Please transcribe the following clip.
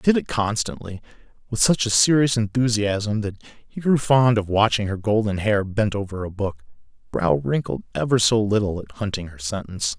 did it constantly, with such a serious enthusiasm that he grew fond of watching her golden hair bent over a book, brow wrinkled ever so little at hunting her sentence.